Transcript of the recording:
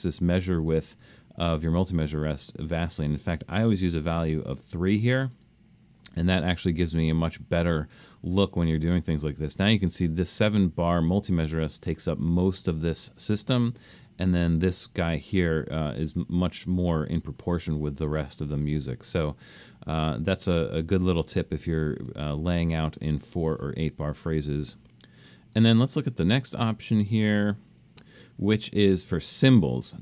this measure width of your multi-measure rest vastly. And in fact, I always use a value of 3 here, and that actually gives me a much better look when you're doing things like this. Now you can see this 7-bar multi-measure rest takes up most of this system, and then this guy here is much more in proportion with the rest of the music. So that's a good little tip if you're laying out in 4 or 8-bar phrases. And then let's look at the next option here, which is for cymbals.